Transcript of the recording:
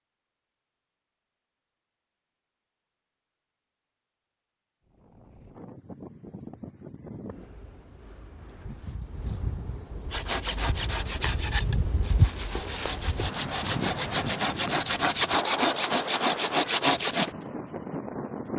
(no speech)